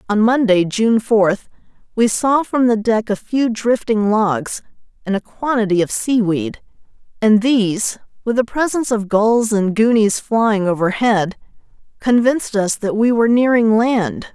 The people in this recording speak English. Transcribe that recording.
On Monday, June 4th, we saw from the deck a few drifting logs and a quantity of seaweed, and these, with the presence of gulls and goonies flying overhead, convinced us that we were nearing land